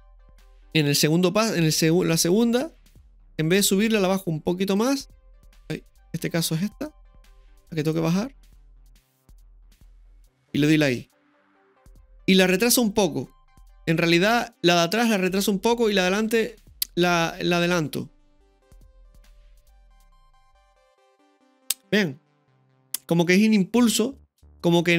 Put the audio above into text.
En el segundo paso, la segunda, en vez de subirla, la bajo un poquito más. En este caso es esta, la que tengo que bajar. Y le doy la I. Y la retraso un poco. En realidad, la de atrás la retraso un poco y la de adelante la adelanto. Vean. Como que es un impulso. Como que